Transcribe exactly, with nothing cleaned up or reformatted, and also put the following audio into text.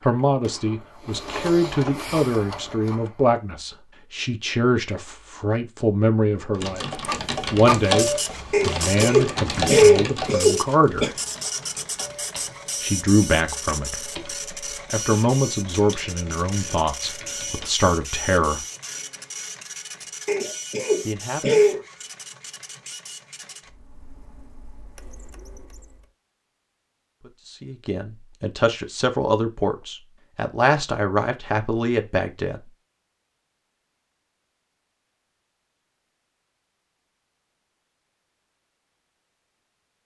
Her modesty was carried to the other extreme of blackness. She cherished a frightful memory of her life. One day, the man had killed Colonel Carter. She drew back from it. After a moment's absorption in her own thoughts, with the start of terror. The inhabitants. Put to sea again, and touched at several other ports. At last I arrived happily at Baghdad.